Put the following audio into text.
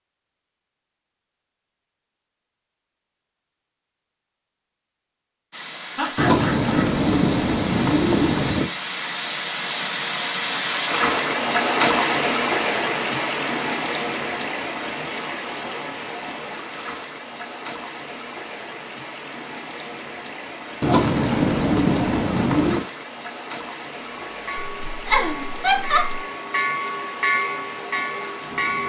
(no speech)